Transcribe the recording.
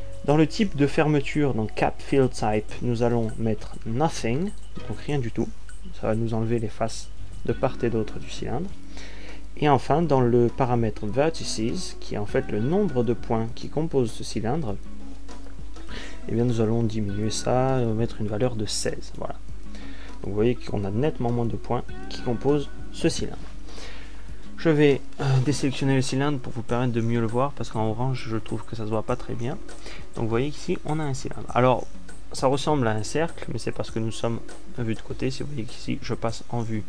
Dans le type de fermeture, donc cap field type, nous allons mettre nothing, donc rien du tout. Ça va nous enlever les faces de part et d'autre du cylindre. Et enfin, dans le paramètre vertices, qui est en fait le nombre de points qui composent ce cylindre, eh bien nous allons diminuer ça, mettre une valeur de 16. Voilà. Donc vous voyez qu'on a nettement moins de points qui composent ce cylindre. Je vais désélectionner le cylindre pour vous permettre de mieux le voir, parce qu'en orange je trouve que ça se voit pas très bien. Donc vous voyez qu'ici on a un cylindre. Alors ça ressemble à un cercle, mais c'est parce que nous sommes en vue de côté. Si vous voyez qu'ici je passe en vue